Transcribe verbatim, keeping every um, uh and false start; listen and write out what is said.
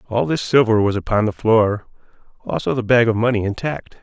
All this silver was upon the floor, also the bag of money intact.